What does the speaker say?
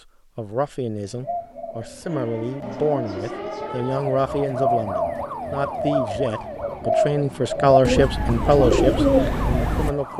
of ruffianism are similarly born with the young ruffians of London, not thieves yet, but training for scholarships and fellowships in the criminal